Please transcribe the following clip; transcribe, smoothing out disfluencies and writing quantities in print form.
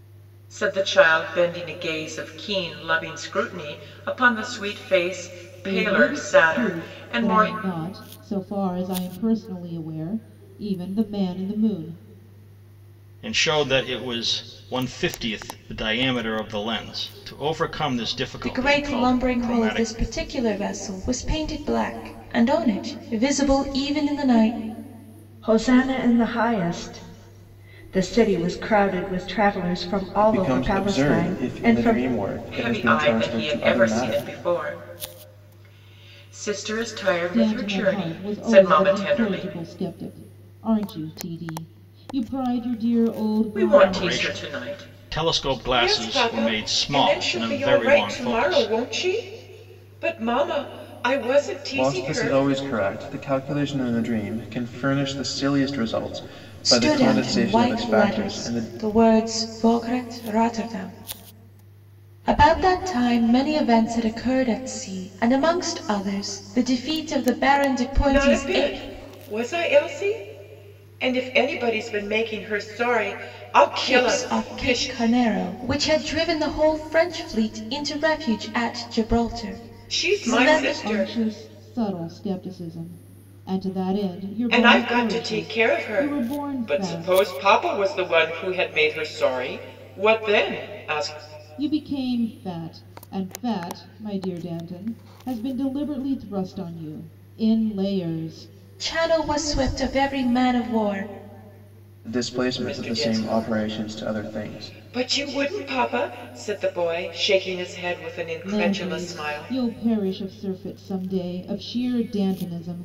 said the child, bending a gaze of keen, loving scrutiny upon the sweet face, paler, sadder, and more... I am not, so far as I am personally aware, even the man in the moon. And showed that it was 1/50th the diameter of the lens. To overcome this difficulty, the great lumbering hull of this particular vessel was painted black, and on it, visible even in the night, Hosanna in the highest. The city was crowded with travelers from all over Palestine, and from heavy-eyed that he had ever seen it before. Sister is tired with her journey, said Mama tenderly. Aren't you, T.D.? You pride your dear old... We won't teach her tonight. Telescope glasses were made small and in a very long focus. Tomorrow, won't she? But Mama, I wasn't teasing her. Whilst this is always correct, the calculation in a dream can furnish the silliest results by the condensation of its factors and the words Vogret Rotterdam. About that time many events had occurred at sea, and amongst others, the defeat of the Baron de Pointes... Not a bit. Was I, Elsie? And if anybody's been making her sorry, I'll kill him. Off Cape Carnero, which had driven the whole French fleet into refuge at Gibraltar. She's my sister. Anxious, subtle skepticism. And to that end, you're and I've got to take care of her. But suppose Papa was the one who had made her sorry. What then? Asked. You became fat. And fat, my dear Danton, has been deliberately thrust on you. In layers. Channel was swept of every man of war. Displacement of the same operations to other things. But you wouldn't, Papa, said the boy, shaking his head with an incredulous smile. You'll perish of surfeit some day, of sheer Dantonism.